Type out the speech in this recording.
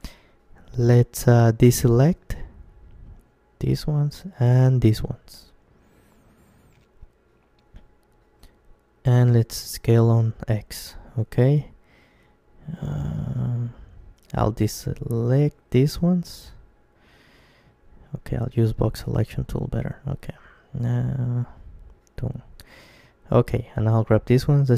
Let's deselect these ones and these ones, and let's scale on X. Okay, I'll deselect these ones. Okay, I'll use box selection tool better. Okay, okay, and I'll grab these ones.